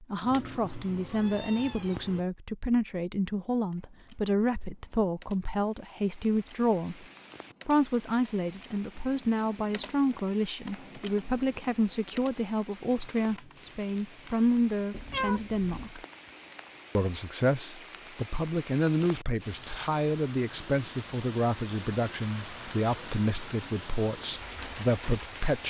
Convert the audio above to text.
A hard frost in December enabled Luxembourg to penetrate into Holland, but a rapid thaw compelled a hasty withdrawal. France was isolated and opposed now by a strong coalition, the Republic having secured the help of Austria, Spain, Brandenburg and Denmark. Of success, the public and then the newspapers tired of the expensive photographic reproductions, the optimistic reports, the perpetual